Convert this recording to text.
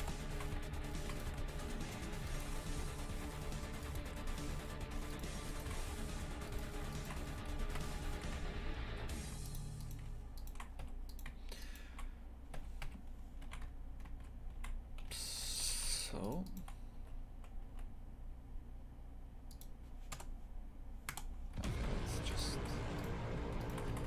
So let's just